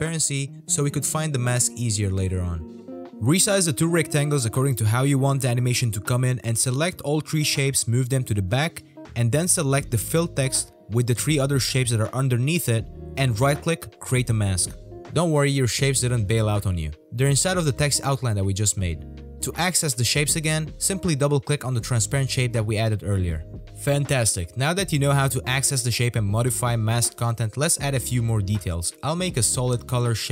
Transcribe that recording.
transparency so we could find the mask easier later on. Resize the 2 rectangles according to how you want the animation to come in and select all 3 shapes, move them to the back, and then select the fill text with the 3 other shapes that are underneath it and right click, create a mask. Don't worry, your shapes didn't bail out on you. They're inside of the text outline that we just made. To access the shapes again, simply double click on the transparent shape that we added earlier. Fantastic. Now that you know how to access the shape and modify masked content, let's add a few more details. I'll make a solid color shape